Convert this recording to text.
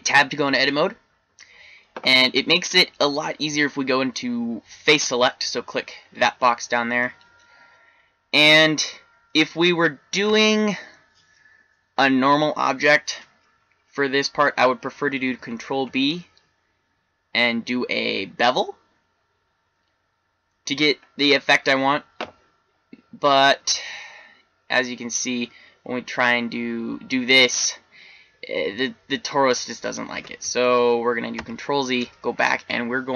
tab to go into edit mode. And it makes it a lot easier if we go into face select, so click that box down there. And if we were doing a normal object for this part, I would prefer to do Control B and do a bevel to get the effect I want. But as you can see, when we try and do this, the Taurus just doesn't like it. So we're going to do Control Z, go back, and we're going